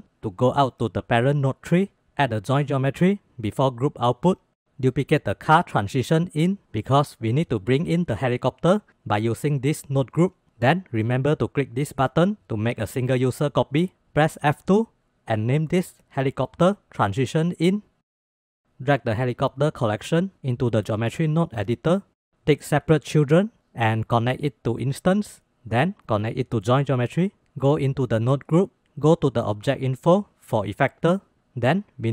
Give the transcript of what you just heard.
To go out to the parent node tree, add a join geometry before group output. Duplicate the car transition in because we need to bring in the helicopter by using this node group. Then remember to click this button to make a single user copy. Press F2 and name this helicopter transition in. Drag the helicopter collection into the geometry node editor. Take separate children and connect it to instance. Then connect it to join geometry. Go into the node group. Go to the object info for effector. Then we